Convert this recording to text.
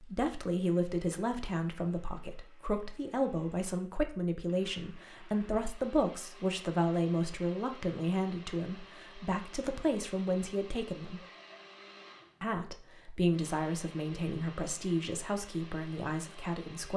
Deftly he lifted his left hand from the pocket, crooked the elbow by some quick manipulation, and thrust the books, which the valet most reluctantly handed to him, back to the place from whence he had taken them. Hat, being desirous of maintaining her prestige as housekeeper in the eyes of Cadogan Square,